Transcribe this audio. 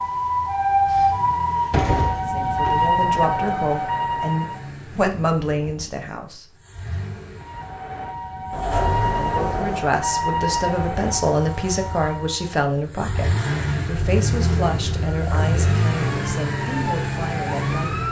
Same for the woman dropped her hoe and went mumbling into the house. And wrote her address with the stub of a pencil on a piece of card which she found in her pocket. Her face was flushed and her eyes kindly, saying, "Be more fiery at night."